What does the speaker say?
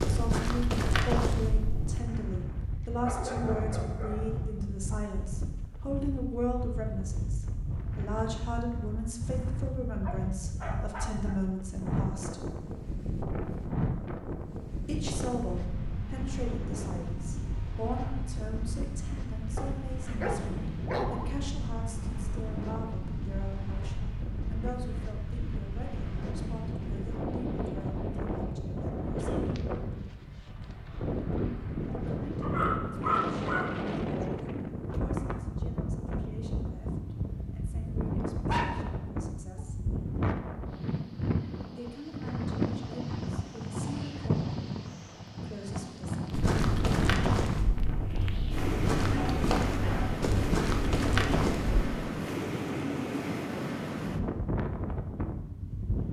softly, thoughtfully, tenderly. The last two words were breathed into the silence, holding a world of reminiscence, a large-hearted woman's faithful remembrance of tender moments in the past. Each syllable penetrated the silence, born in a tone so tender and so amazingly sweet that casual hearts stood still and marveled at their own emotion, and those who felt deeply already responded with a little deeper thrill of the image of that music.